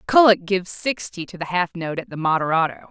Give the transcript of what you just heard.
Kullak gives 60 to the half note at the moderato.